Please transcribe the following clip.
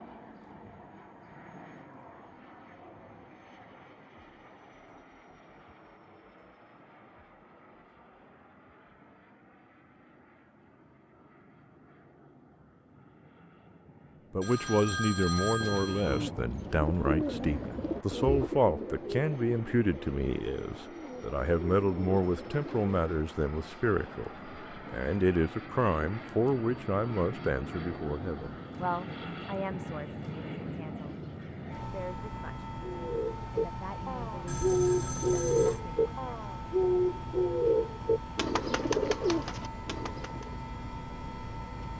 but which was neither more nor less than downright steep. The sole fault that can be imputed to me is that I have meddled more with temporal matters than with spiritual, and it is a crime for which I must answer before heaven. Well, I am sorry for the meeting being canceled. There is this much, and that you may believe that nothing will happen.